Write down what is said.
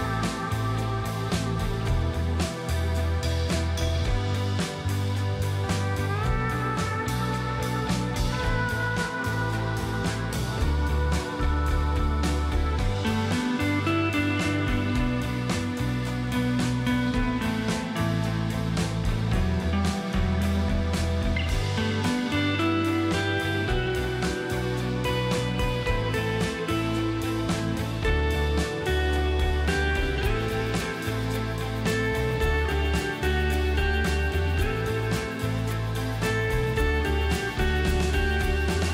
(no speech)